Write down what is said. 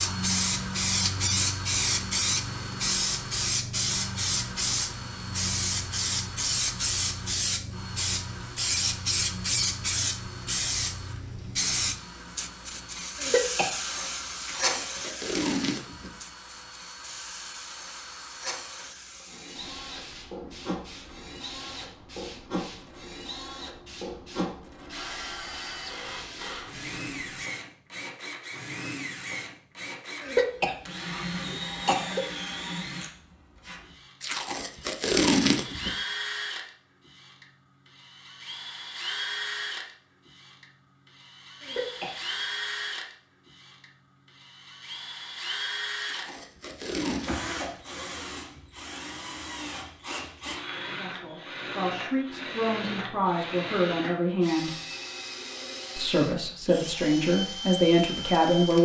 While shrieks, groans, and cries were heard on every hand. "Service," said the stranger, as they entered the cabin where